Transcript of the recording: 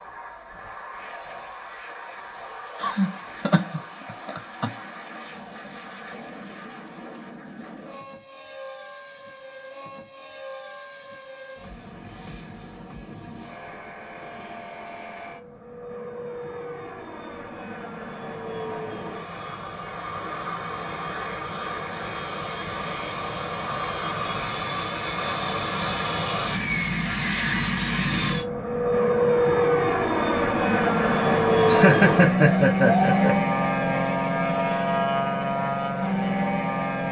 (no speech)